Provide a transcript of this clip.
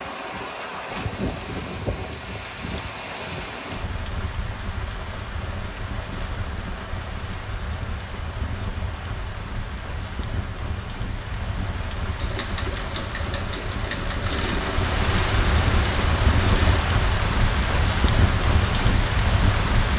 (no speech)